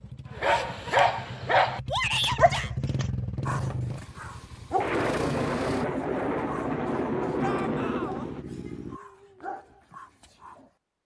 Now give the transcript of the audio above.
(no speech)